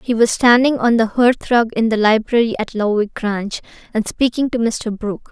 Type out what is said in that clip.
He was standing on the hearthrug in the library at Lowick Grange and speaking to Mr. Brooke.